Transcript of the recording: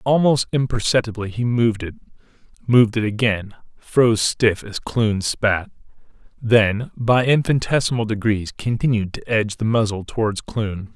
Almost imperceptibly he moved it again, froze stiff as Clune spat. Then, by infinitesimal degrees, continued to edge the muzzle towards Clune.